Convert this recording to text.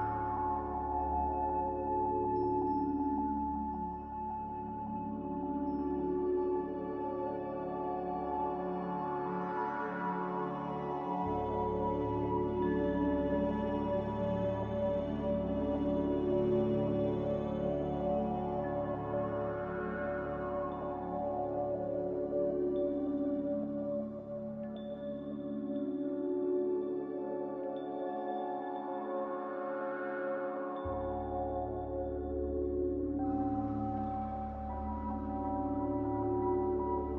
(no speech)